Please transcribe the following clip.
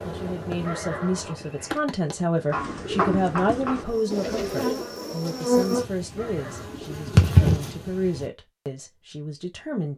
When she had made herself mistress of its contents, however, she could have neither repose nor comfort, and with the sun's first rays, she was determined to peruse it.